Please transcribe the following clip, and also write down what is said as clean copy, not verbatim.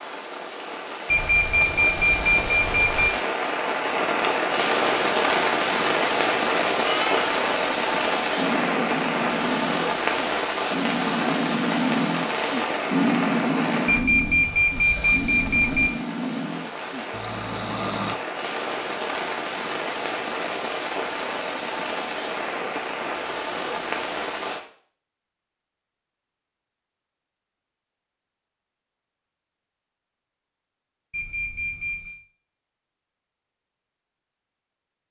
(no speech)